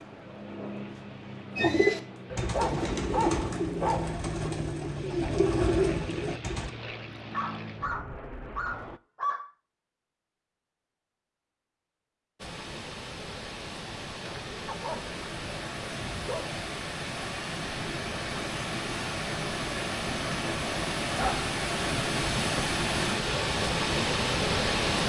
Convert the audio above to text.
(no speech)